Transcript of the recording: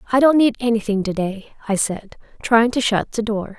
I don't need anything today, I said, trying to shut the door.